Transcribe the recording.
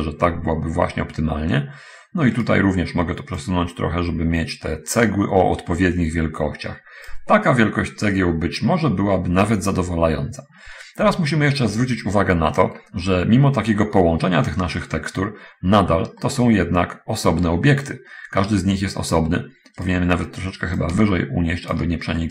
że tak byłaby właśnie optymalnie. No i tutaj również mogę to przesunąć trochę, żeby mieć te cegły o odpowiednich wielkościach. Taka wielkość cegieł być może byłaby nawet zadowalająca. Teraz musimy jeszcze zwrócić uwagę na to, że mimo takiego połączenia tych naszych tekstur, nadal to są jednak osobne obiekty. Każdy z nich jest osobny. Powinienem nawet troszeczkę chyba wyżej unieść, aby nie przenikł